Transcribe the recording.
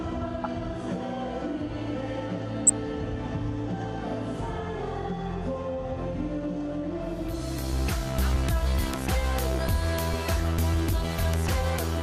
(no speech)